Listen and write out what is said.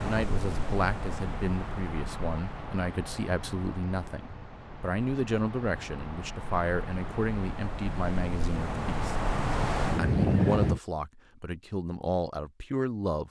night was as black as had been the previous one, and I could see absolutely nothing. But I knew the general direction in which to fire and accordingly emptied my magazine of the beast. I had eaten one of the flock, but had killed them all out of pure love